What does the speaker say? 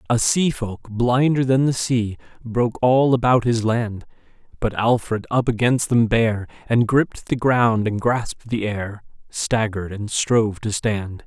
A sea-folk, blinder than the sea, broke all about his land. But Alfred up against them bare, and gripped the ground and grasped the air, staggered and strove to stand.